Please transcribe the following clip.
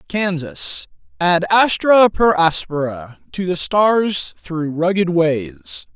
Kansas. Ad astra per aspera, to the stars through rugged ways.